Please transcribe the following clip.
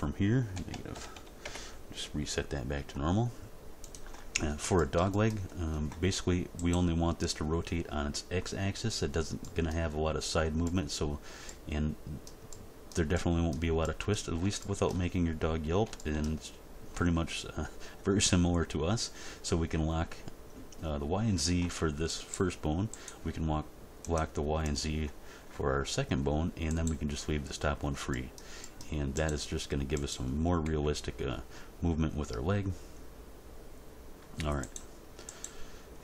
from here, negative. Just reset that back to normal. For a dog leg, basically we only want this to rotate on its x-axis. It doesn't gonna have a lot of side movement, and there definitely won't be a lot of twist, at least without making your dog yelp, and it's pretty much very similar to us. So we can lock the Y and Z for this first bone. We can lock the Y and Z for our second bone, and then we can just leave this top one free. And that is just going to give us some more realistic movement with our leg. Alright.